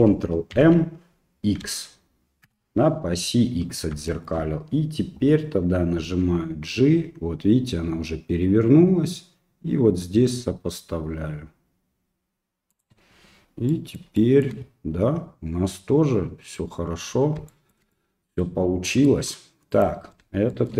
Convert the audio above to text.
Ctrl-M-X. Да, по оси X отзеркалил. И теперь тогда нажимаю G. Вот видите, она уже перевернулась. И вот здесь сопоставляю. И теперь, да, у нас тоже все хорошо. Все получилось. Так, этот